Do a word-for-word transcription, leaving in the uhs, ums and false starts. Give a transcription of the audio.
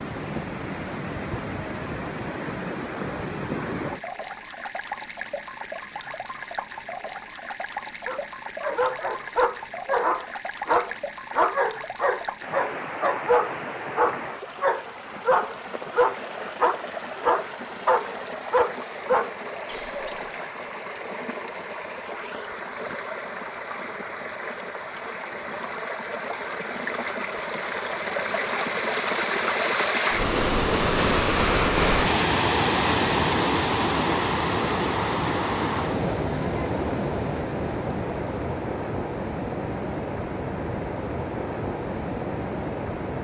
(no speech)